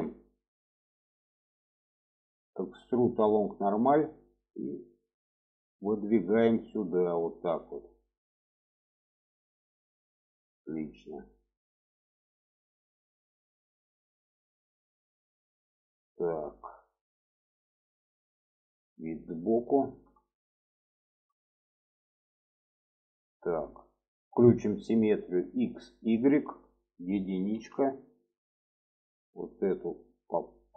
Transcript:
Extrude along нормаль и выдвигаем сюда вот так вот. Отлично. Так. Вид сбоку. Так. Включим симметрию X, Y. Единичка. Вот эту